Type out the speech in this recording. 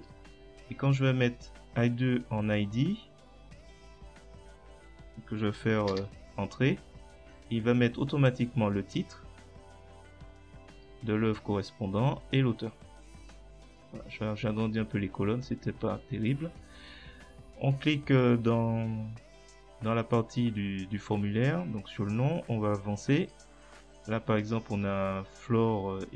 Et quand je vais mettre I2 en ID, que je vais faire entrer, il va mettre automatiquement le titre de l'œuvre correspondant et l'auteur. Voilà, j'agrandis un peu les colonnes, c'était pas terrible. On clique dans la partie du formulaire, donc sur le nom, on va avancer. Là par exemple on a Flore